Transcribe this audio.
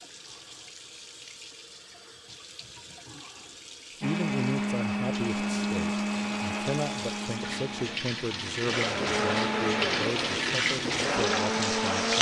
Even beneath our happiest state, I cannot but think such a temper deserving of the soliloquy of those who suffer the walking